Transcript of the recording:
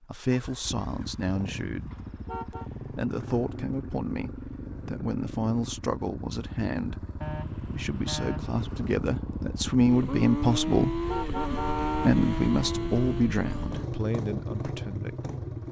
A fearful silence now ensued, and the thought came upon me that when the final struggle was at hand, we should be so clasped together that swimming would be impossible, and we must all be drowned. Plain and unpretending.